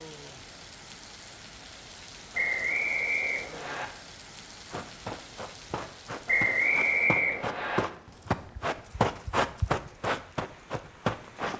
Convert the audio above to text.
(no speech)